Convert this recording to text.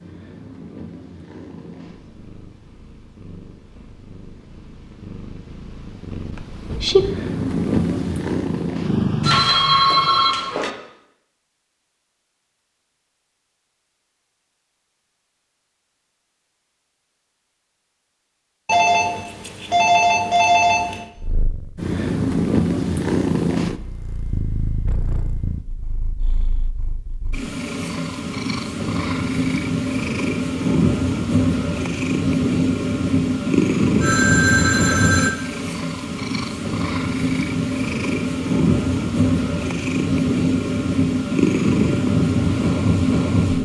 Sheep.